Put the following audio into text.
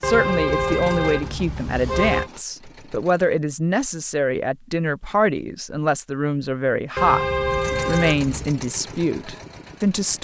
Certainly, it's the only way to keep them at a dance. But whether it is necessary at dinner parties, unless the rooms are very hot, remains in dispute.